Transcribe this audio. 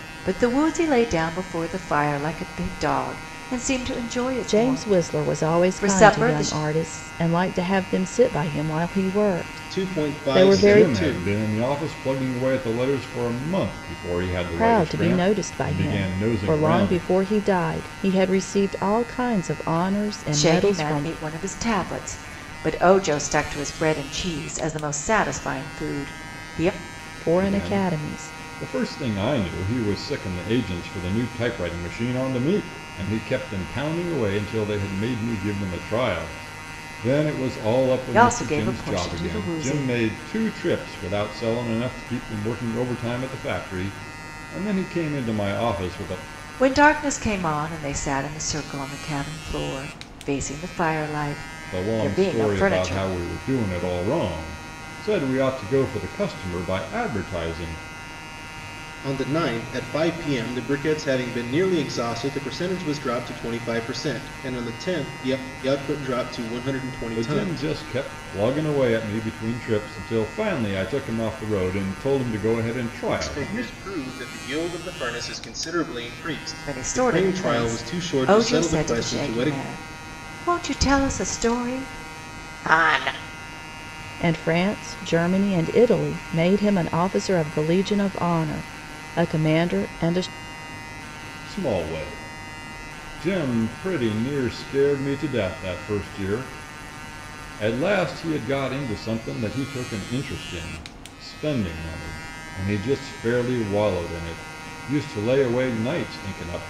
But the Woozy lay down before the fire like a big dog, and seemed to enjoy its warmth. James Whistler was always kind to young artists, and liked to have them sit by him while he worked. 2.5. They were very had been in the office plugging away at the letters for a month before he had the proud to be noticed by him. For long before he died, he had received all kinds of honors and medals from. Ate one of his tablets, but Ojo stuck to his bread and cheese as the most satisfying food. Yep. Foreign academies. The first thing I knew, he was sicking the agents for the new typewriting machine onto me, and he kept them pounding away until they had made me give them a trial. Then it was all up with Mr. Jim's job again. Jim made 2 trips without selling enough to keep them working overtime at the factory, and then he came into my office with a... When darkness came on and they sat in a circle on the cabin floor, facing the firelight, the long story about how we were doing it all wrong, said we ought to go for the customer by advertising. On the 9th, at 5 p.m., the briquettes having been nearly exhausted, the percentage was dropped to 25%, and on the 10th, the output dropped to 120 tons. Jim just kept plugging away at me between trips until finally I took him off the road and told him to go ahead and try it. Figures proved that the yield of the furnace is considerably increased. The claim trial was too short to settle the question to what it... Won't you tell us a story? And France, Germany, and Italy made him an officer of the Legion of Honor, a commander, and a... Small way. Jim pretty near scared me to death that first year. At last he had got into something that he took an interest in, spending money, and he just fairly wallowed in it. Used to lay away nights thinking up